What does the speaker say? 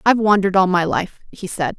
"I've wandered all my life," he said.